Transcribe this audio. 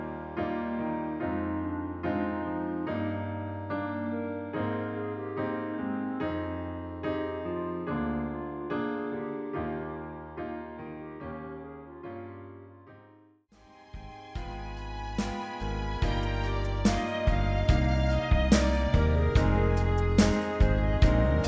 (no speech)